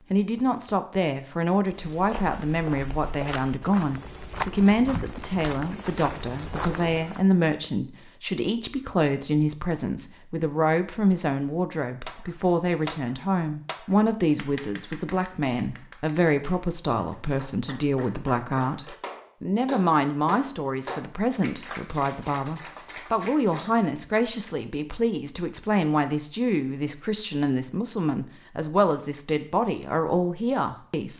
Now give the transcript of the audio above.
And he did not stop there, for in order to wipe out the memory of what they had undergone, he commanded that the tailor, the doctor, the purveyor, and the merchant should each be clothed in his presence with a robe from his own wardrobe before they returned home. One of these wizards was a black man, a very proper style of person to deal with the black art. "Never mind my stories for the present," replied the barber, "but will your highness graciously be pleased to explain why this Jew, this Christian, and this Mussulman, as well as this dead body, are all here?"